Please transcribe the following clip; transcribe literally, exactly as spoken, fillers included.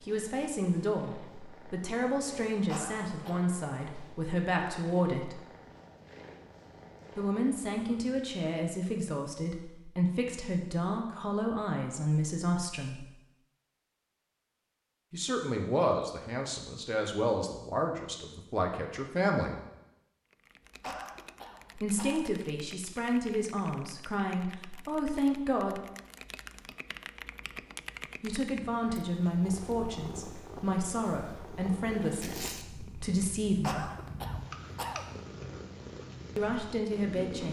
He was facing the door. The terrible stranger sat at one side, with her back toward it. The woman sank into a chair as if exhausted, and fixed her dark, hollow eyes on Missus Ostrom. He certainly was the handsomest as well as the largest of the flycatcher family. Instinctively, she sprang to his arms, crying, "Oh, thank God! You took advantage of my misfortunes, my sorrow and friendlessness, to deceive me." He rushed into her bedchamber